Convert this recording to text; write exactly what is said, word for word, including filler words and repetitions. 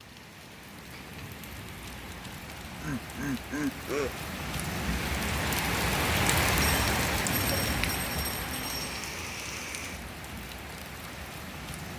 (no speech)